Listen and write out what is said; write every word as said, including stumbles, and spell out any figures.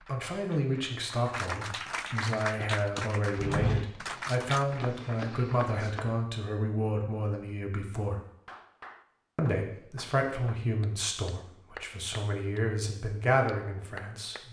On finally reaching Stockholm, as I have already related, I found that my good mother had gone to her reward more than a year before. One day, this frightful human storm, which for so many years had been gathering in France,